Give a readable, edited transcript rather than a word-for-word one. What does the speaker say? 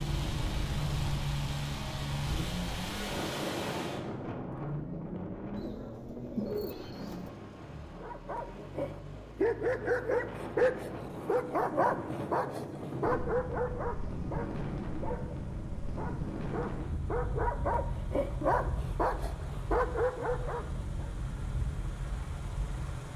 (no speech)